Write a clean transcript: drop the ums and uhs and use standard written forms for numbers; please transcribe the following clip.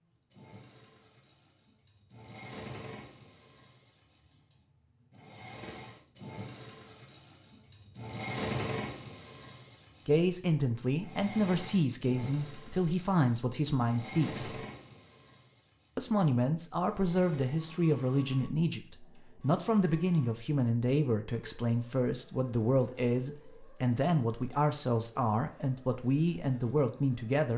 Gaze intently and never cease gazing till he finds what his mind seeks. Those monuments are preserved the history of religion in Egypt, not from the beginning of human endeavor to explain first what the world is, and then what we ourselves are and what we and the world mean together,